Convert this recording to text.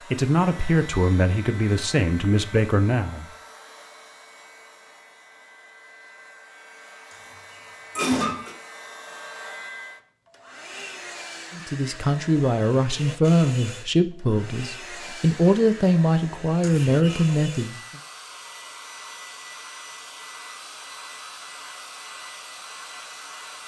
It did not appear to him that he could be the same to Miss Baker now. To this country by a Russian firm of shipbuilders, in order that they might acquire American methods.